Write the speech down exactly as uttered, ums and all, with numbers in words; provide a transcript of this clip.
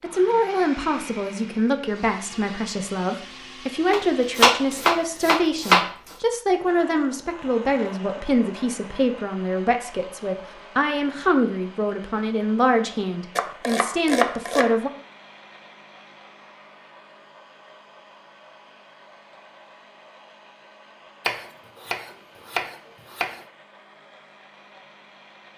It's more impossible as you can look your best, my precious love, if you enter the church in a state of starvation, just like one of them respectable beggars what pins a piece of paper on their waistcoats with "I am hungry" wrote upon it in large hand, and stands at the foot of